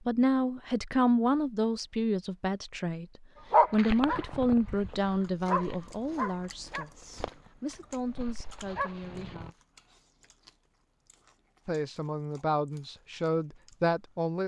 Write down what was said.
But now had come one of those periods of bad trade, when the market falling brought down the value of all large stocks. Mr. Thornton's fell to nearly half. Place among the Bowdens showed that only